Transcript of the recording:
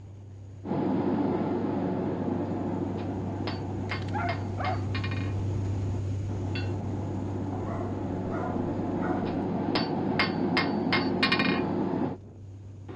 (no speech)